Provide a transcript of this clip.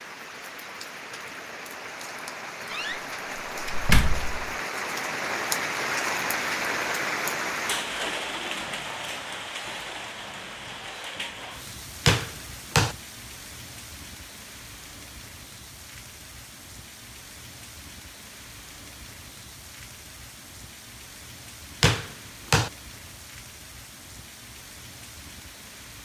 (no speech)